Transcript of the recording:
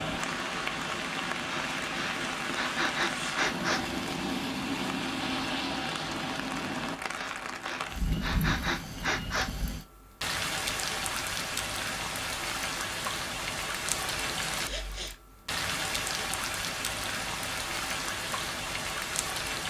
(no speech)